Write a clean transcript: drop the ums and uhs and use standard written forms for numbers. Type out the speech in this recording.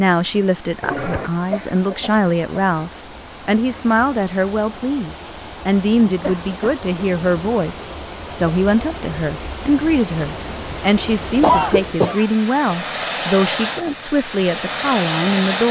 Now she lifted up her eyes and looked shyly at Ralph, and he smiled at her well pleased, and deemed it would be good to hear her voice. So he went up to her and greeted her, and she seemed to take his greeting well, though she glanced swiftly at the carline in the door.